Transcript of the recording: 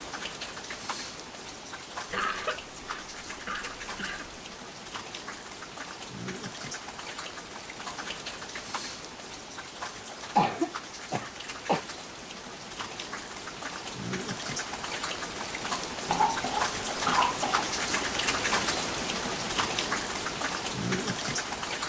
(no speech)